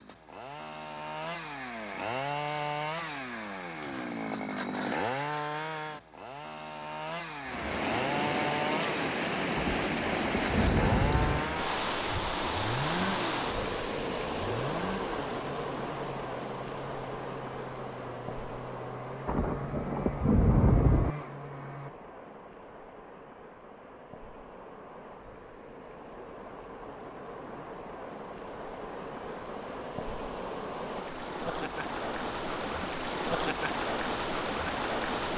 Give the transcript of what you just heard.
(no speech)